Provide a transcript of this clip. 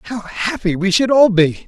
How happy we should all be!